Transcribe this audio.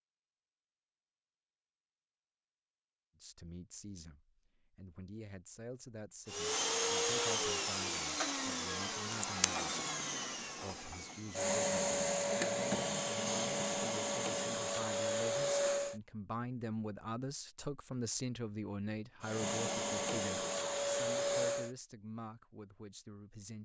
to meet Caesar, and when he had sailed to that city, he took out his diadem, that he might remove the measures of his usual dignity, and simplified their letters, and combined them with others, took from the center of the ornate hieroglyphical figure some characteristic mark with which to represent